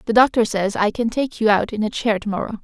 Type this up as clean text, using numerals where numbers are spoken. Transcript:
The doctor says I can take you out in a chair tomorrow.